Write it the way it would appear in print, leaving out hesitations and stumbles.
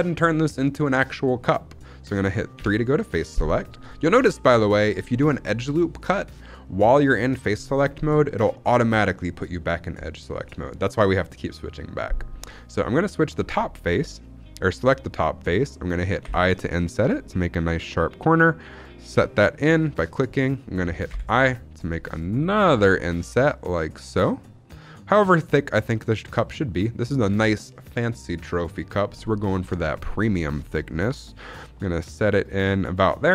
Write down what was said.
and turn this into an actual cup. So I'm going to hit 3 to go to face select. You'll notice, by the way, if you do an edge loop cut while you're in face select mode, it'll automatically put you back in edge select mode. That's why we have to keep switching back. So I'm going to switch the top face, or select the top face. I'm going to hit I to inset it to make a nice sharp corner. Set that in by clicking. I'm going to hit I to make another inset like so. However thick I think this cup should be. This is a nice fancy trophy cup, so we're going for that premium thickness. I'm going to set it in about there.